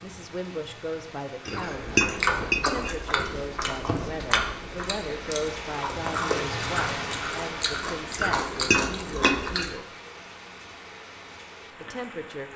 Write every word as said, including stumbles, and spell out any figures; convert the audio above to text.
Missus Wimbush goes by the calendar. The temperature goes by the weather. The weather goes by God knows what, and the princess is easily heated. The temperature